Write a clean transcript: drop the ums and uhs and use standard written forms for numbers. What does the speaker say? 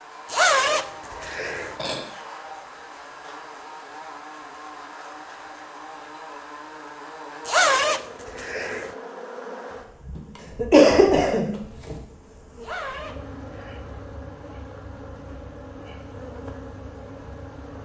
(no speech)